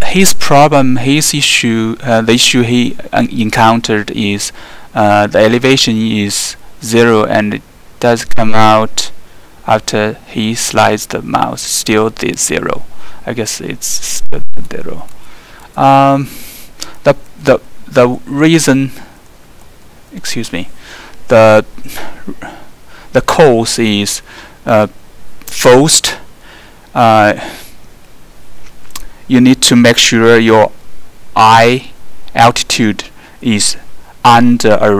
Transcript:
his problem, his issue, the issue he encountered is the elevation is 0 and it does come out after he slides the mouse, still the 0. I guess it's still 0. The reason, excuse me, the cause is first, you need to make sure your eye altitude is under